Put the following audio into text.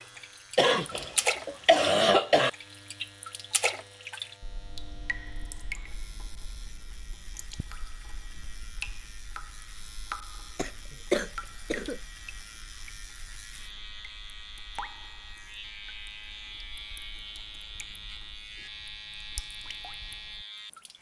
(no speech)